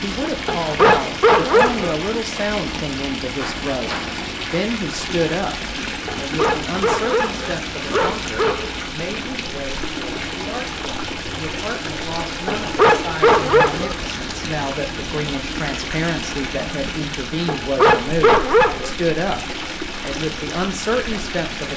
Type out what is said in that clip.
he would have called out, but only a little sound came into his throat. Then he stood up, and with the uncertain steps of a drunkard, made his way towards the archway. The apartment lost none of its size and magnificence now that the greenish transparency that had intervened was removed. He stood up, and with the uncertain steps of a